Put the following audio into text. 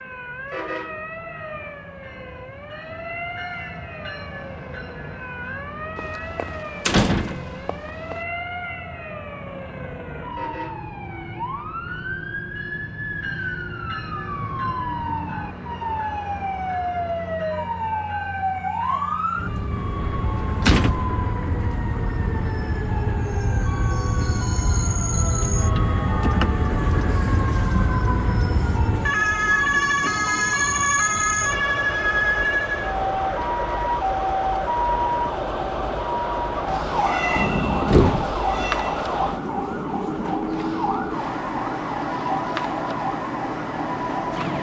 (no speech)